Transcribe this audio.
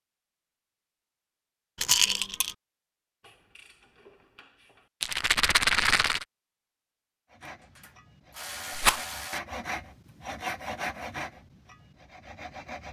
(no speech)